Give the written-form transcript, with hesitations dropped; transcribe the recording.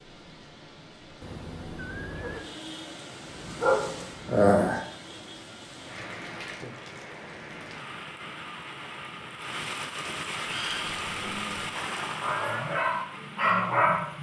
(no speech)